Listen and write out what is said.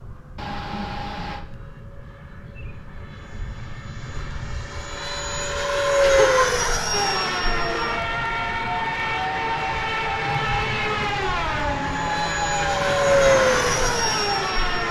(no speech)